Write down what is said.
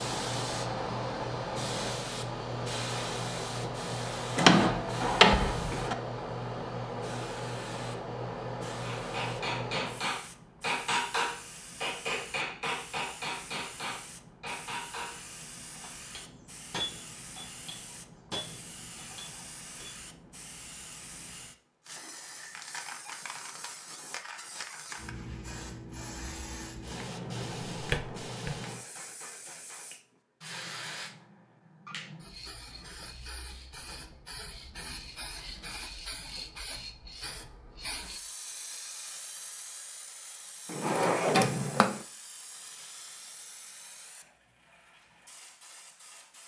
(no speech)